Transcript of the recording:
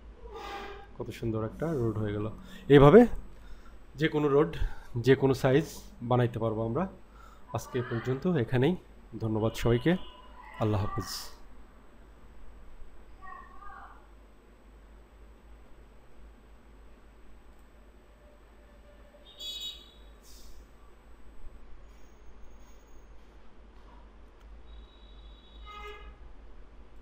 কত সুন্দর একটা রোড হয়ে গেল। এইভাবে যে কোনো রোড যে কোনো সাইজ বানাইতে পারবো আমরা। আজকে পর্যন্ত এখানেই, ধন্যবাদ সবাইকে, আল্লাহ হাফেজ।